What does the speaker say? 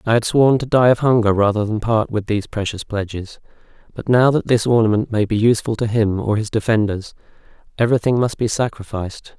I had sworn to die of hunger rather than part with these precious pledges, but now that this ornament may be useful to him or his defenders, everything must be sacrificed,